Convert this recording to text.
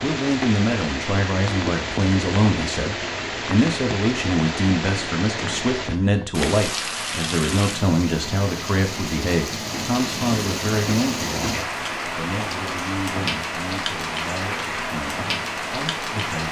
We'll land in the meadow and try rising by planes alone, he said. In this evolution, it was deemed best for Mr. Swift and Ned to alight, as there was no telling just how the craft would behave. Tom's father was very known for that, but Ned was a young woman.